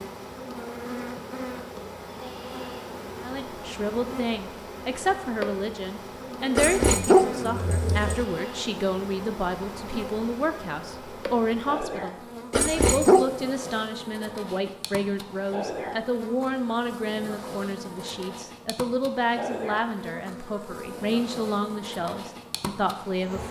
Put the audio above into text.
Shriveled thing, except for her religion, and very few people saw her. After work, she'd go and read the Bible to people in the workhouse or in hospital, and they both looked in astonishment at the white, fragrant rose, at the worn monogram in the corners of the sheets, at the little bags of lavender and potpourri ranged along the shelves, and thoughtfully of a